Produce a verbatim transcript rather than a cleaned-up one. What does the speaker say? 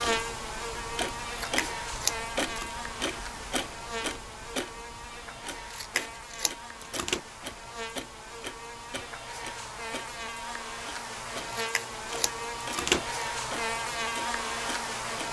(no speech)